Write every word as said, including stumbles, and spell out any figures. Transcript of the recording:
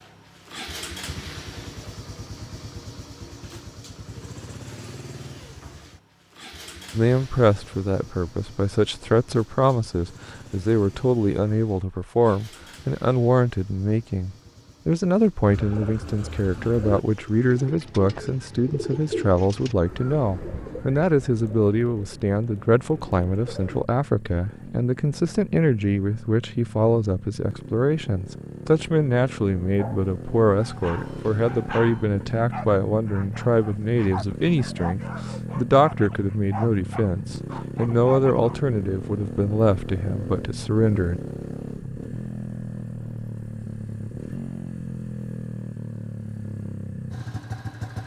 They impressed for that purpose by such threats or promises as they were totally unable to perform and unwarranted in making. There is another point in Livingstone's character about which readers of his books and students of his travels would like to know, and that is his ability to withstand the dreadful climate of Central Africa, and the consistent energy with which he follows up his explorations. Such men naturally made but a poor escort, for had the party been attacked by a wandering tribe of natives of any strength, the doctor could have made no defense, and no other alternative would have been left to him but to surrender.